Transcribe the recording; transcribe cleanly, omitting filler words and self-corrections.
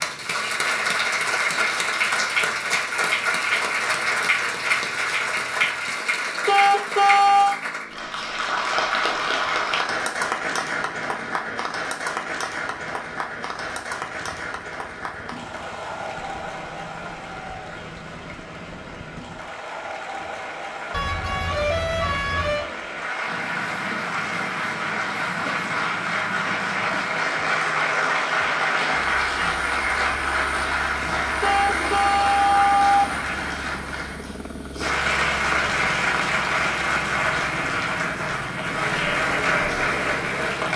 (no speech)